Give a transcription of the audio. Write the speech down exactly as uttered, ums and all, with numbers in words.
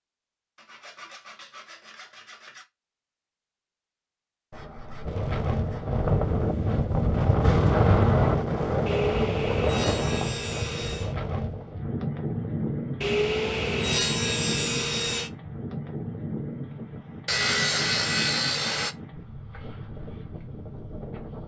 (no speech)